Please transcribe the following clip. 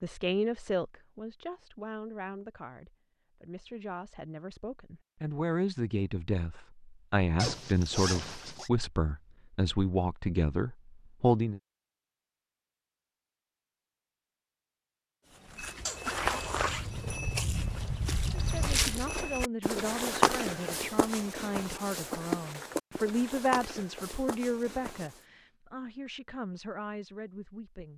The skein of silk was just wound round the card, but Mr. Joss had never spoken. "And where is the gate of death?" I asked in a sort of whisper as we walked together, holding it. Not to go in that her daughter's friend had a charming, kind heart of her own. For leave of absence for poor dear Rebecca. Ah, here she comes, her eyes red with weeping.